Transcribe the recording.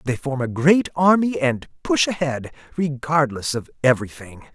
They form a great army and push ahead, regardless of everything.